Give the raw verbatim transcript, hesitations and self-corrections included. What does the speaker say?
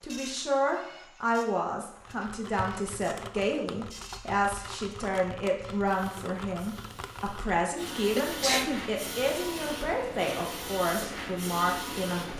To be sure I was, Humpty Dumpty said gaily, as she turned it round for him. A present given when it isn't your birthday, of course, remarked in a